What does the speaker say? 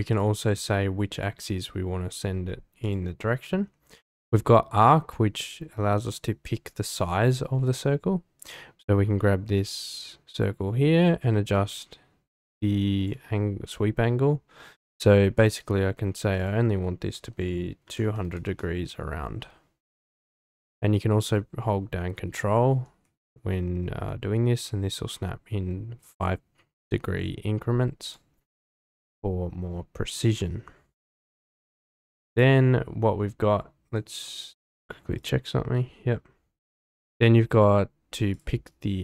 We can also say which axis we want to send it in the direction. We've got arc, which allows us to pick the size of the circle. So we can grab this circle here and adjust the sweep angle. So basically I can say I only want this to be 200 degrees around. And you can also hold down Control when doing this, and this will snap in 5-degree increments for more precision. Then what we've got, let's quickly check something. Yep. Then you've got to pick the